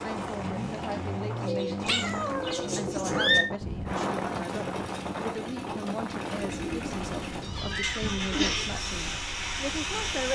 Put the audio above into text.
same form that I've been leaking recently, and so I held by Betty and she had my brother, with the weak and wanton airs he gives himself of declaiming against matching. Yet he can't